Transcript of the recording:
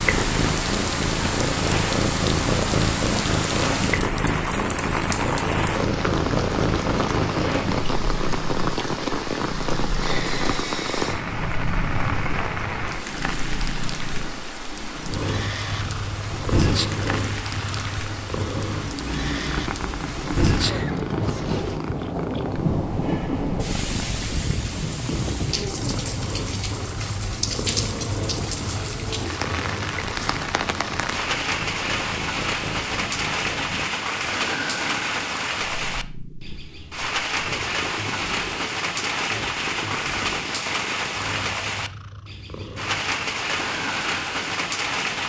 (no speech)